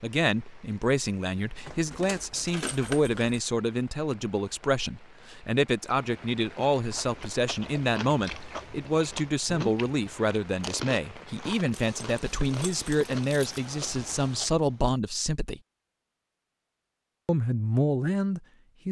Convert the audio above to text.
Again, embracing Lanyard, his glance seemed devoid of any sort of intelligible expression, and if its object needed all his self-possession in that moment, it was to dissemble relief rather than dismay. He even fancied that between his spirit and theirs existed some subtle bond of sympathy. Had more land,